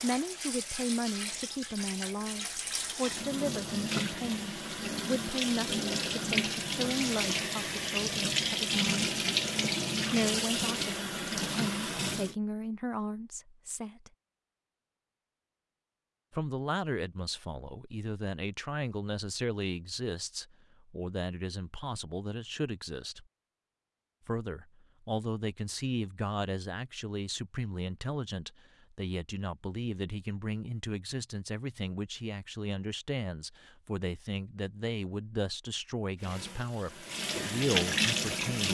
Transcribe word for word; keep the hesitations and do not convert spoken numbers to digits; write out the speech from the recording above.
Many who would pay money to keep a man alive, or to deliver him from pain, would pay nothing to take the killing load off the shoulders of his mind. Mary went after her, and, taking her in her arms, said, "From the latter it must follow either that a triangle necessarily exists, or that it is impossible that it should exist. Further, although they conceive God as actually supremely intelligent, they yet do not believe that he can bring into existence everything which he actually understands, for they think that they would thus destroy God's power, but will ascertain